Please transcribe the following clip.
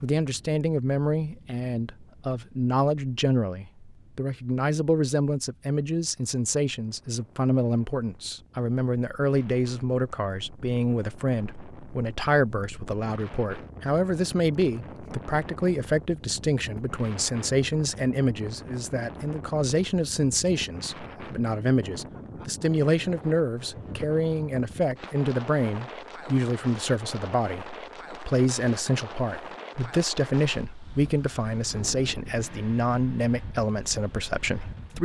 with the understanding of memory and of knowledge generally. The recognizable resemblance of images and sensations is of fundamental importance. I remember in the early days of motor cars being with a friend when a tire burst with a loud report. However this may be, the practically effective distinction between sensations and images is that in the causation of sensations, but not of images, the stimulation of nerves carrying an effect into the brain, usually from the surface of the body, plays an essential part. With this definition, we can define a sensation as the non-mnemic elements in a perception.